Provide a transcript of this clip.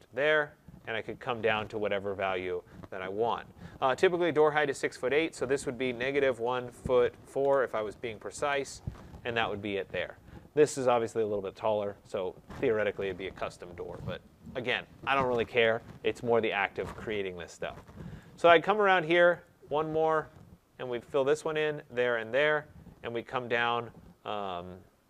there, and I could come down to whatever value that I want. Typically door height is 6'8", so this would be -1'4" if I was being precise, and that would be it there. This is obviously a little bit taller, so theoretically it'd be a custom door, but again, I don't really care. It's more the act of creating this stuff. So I'd come around here, one more, and we'd fill this one in, there, and we come down